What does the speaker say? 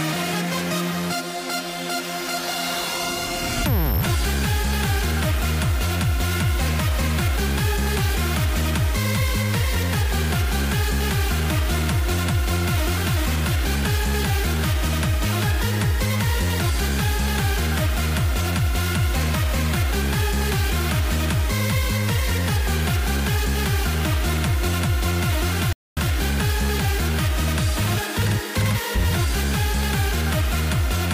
(no speech)